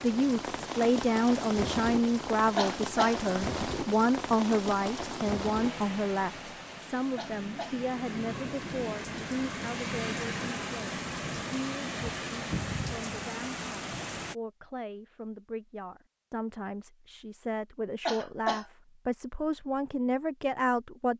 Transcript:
The youths lay down on the shining gravel beside her, one on her right and one on her left. Some of them Thea had never before seen out of their working clothes, smeared with grease from the downspout or clay from the brickyard. Sometimes she said with a short laugh, "But suppose one can never get out what